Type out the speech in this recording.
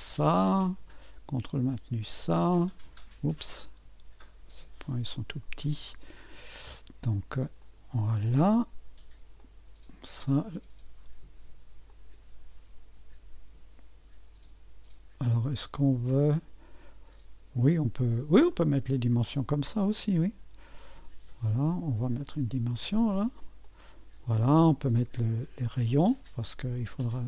ça, contrôle maintenu ça, oups, ces points ils sont tout petits, donc voilà, ça, alors est-ce qu'on veut, oui on peut mettre les dimensions comme ça aussi, oui, voilà, on va mettre une dimension là, voilà, on peut mettre les rayons, parce qu'il faudra